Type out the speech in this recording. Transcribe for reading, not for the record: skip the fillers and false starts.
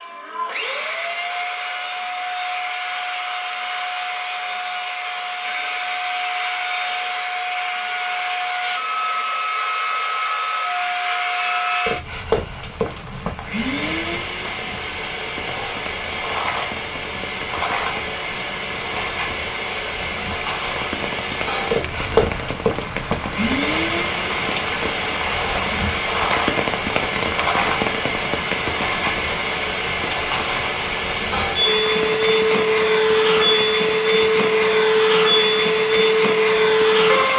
(no speech)